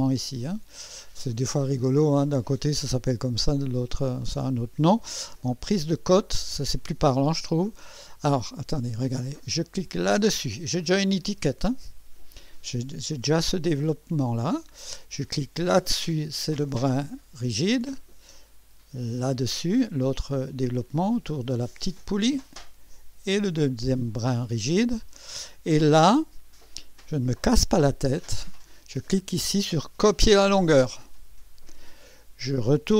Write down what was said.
Ici, hein. C'est des fois rigolo, hein. D'un côté ça s'appelle comme ça, de l'autre ça a un autre nom. En prise de côte, ça c'est plus parlant je trouve. Alors attendez, regardez, je clique là-dessus, j'ai déjà une étiquette, hein. J'ai déjà ce développement là, je clique là-dessus, c'est le brin rigide, là-dessus l'autre développement autour de la petite poulie et le deuxième brin rigide, et là je ne me casse pas la tête. Je clique ici sur copier la longueur. Je retourne